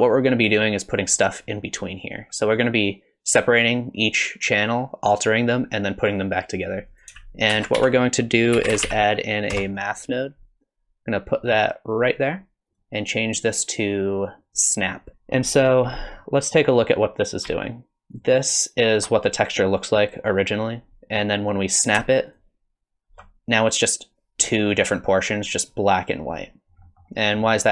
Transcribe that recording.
what we're going to be doing is putting stuff in between here. So we're going to be separating each channel, altering them, and then putting them back together. And what we're going to do is add in a math node. I'm going to put that right there and change this to snap. And so let's take a look at what this is doing. This is what the texture looks like originally. And then when we snap it, now it's just two different portions, just black and white. And why is that